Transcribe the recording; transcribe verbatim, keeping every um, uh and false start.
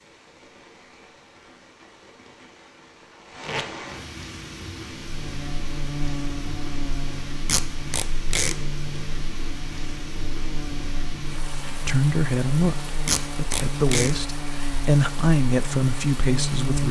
Turned her head and looked, but kept the waist, and eyeing it from a few paces with